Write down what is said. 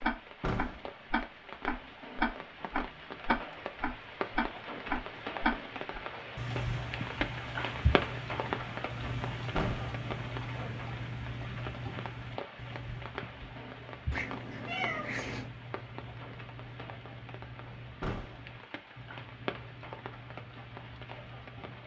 (no speech)